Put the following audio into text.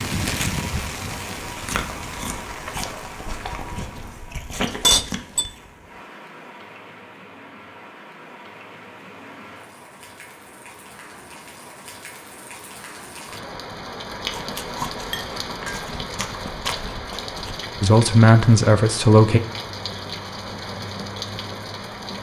Result of Manton's efforts to locate